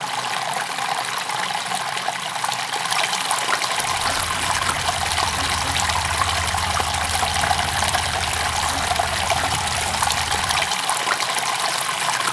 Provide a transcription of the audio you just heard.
(no speech)